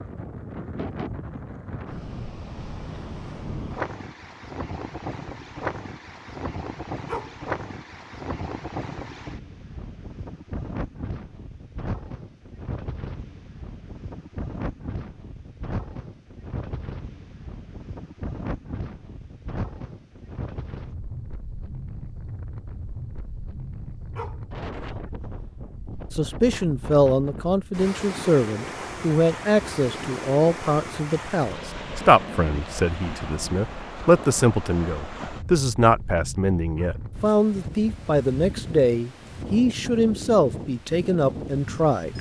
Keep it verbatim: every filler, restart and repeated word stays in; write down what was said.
Suspicion fell on the confidential servant who had access to all parts of the palace. "Stop, friend," said he to the smith. "Let the simpleton go. This is not past mending yet." Found the thief by the next day, he should himself be taken up and tried.